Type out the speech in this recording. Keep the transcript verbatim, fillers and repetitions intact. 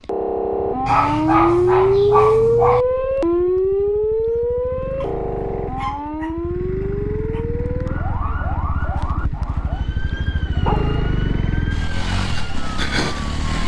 (no speech)